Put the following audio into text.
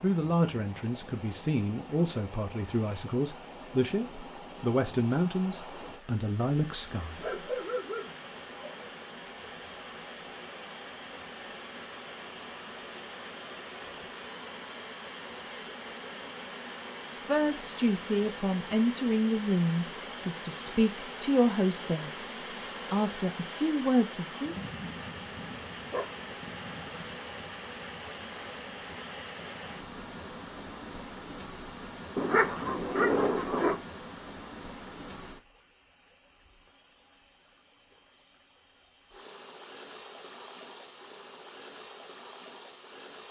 Through the larger entrance could be seen, also partly through icicles, the ship, the western mountains, and a lilac sky. First duty upon entering the room is to speak to your hostess. After a few words of greeting,